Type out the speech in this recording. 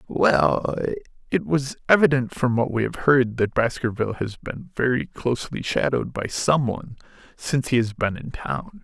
Well, it was evident from what we have heard that Baskerville has been very closely shadowed by someone since he has been in town.